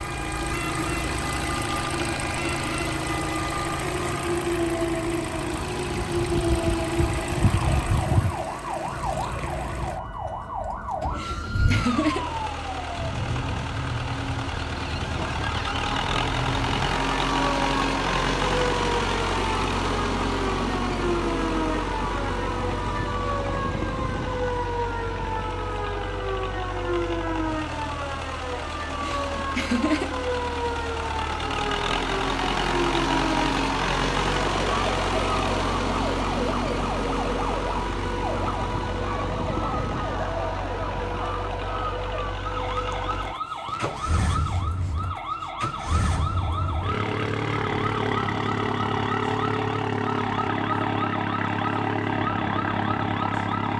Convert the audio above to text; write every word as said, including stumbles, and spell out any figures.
(no speech)